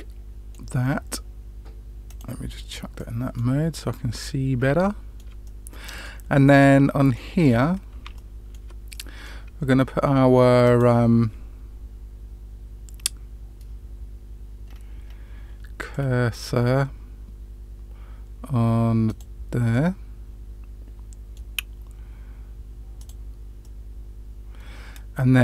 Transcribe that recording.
that. Let me just chuck that in that mode so I can see better. And then on here, we're going to put our cursor on there. And then